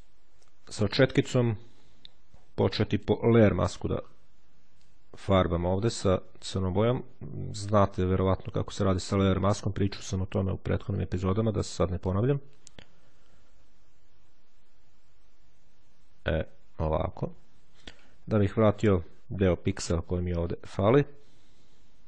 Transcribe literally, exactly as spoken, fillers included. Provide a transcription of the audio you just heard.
sa četkicom početi po layer masku da farbam ovde sa crnom bojom. Znate verovatno kako se radi sa layer maskom, pričao sam o tome u prethodnim epizodama, da se sad ne ponavljam. E, ovako. Da bih vratio deo piksela koji mi ovde fali.